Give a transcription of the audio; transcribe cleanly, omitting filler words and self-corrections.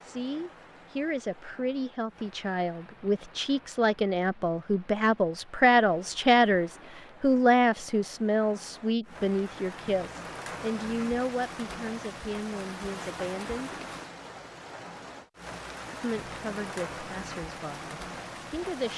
See, here is a pretty healthy child with cheeks like an apple, who babbles, prattles, chatters, who laughs, who smells sweet beneath your kiss. And do you know what becomes of him when he is abandoned? Covered with passers-by. Think of the